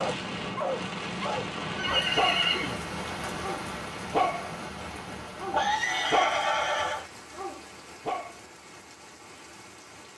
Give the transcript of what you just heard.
(no speech)